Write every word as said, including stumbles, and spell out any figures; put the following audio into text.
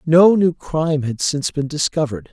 No new crime had since been discovered.